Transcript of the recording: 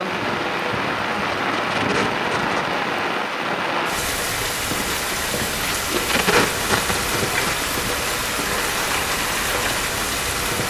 (no speech)